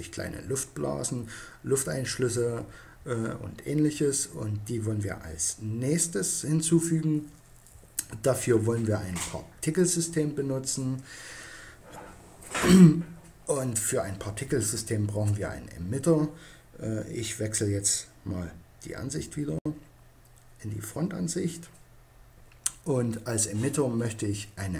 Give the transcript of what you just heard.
kleine Luftblasen, Lufteinschlüsse und ähnliches, und die wollen wir als nächstes hinzufügen. Dafür wollen wir ein Partikelsystem benutzen, und für ein Partikelsystem brauchen wir einen Emitter. Ich wechsle jetzt mal die Ansicht wieder in die Frontansicht, und als Emitter möchte ich eine